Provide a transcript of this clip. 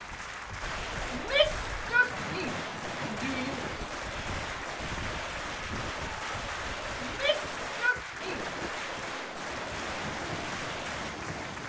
Mr. Pete, do you? Mr. Pete.